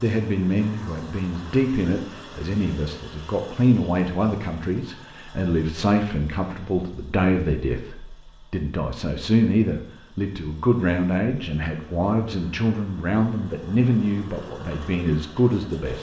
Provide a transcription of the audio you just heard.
There had been men who had been as deep in it as any of us that had got clean away to other countries and lived safe and comfortable to the day of their death. Didn't die so soon either. Lived to a good round age and had wives and children round them that never knew but what they'd been as good as the best.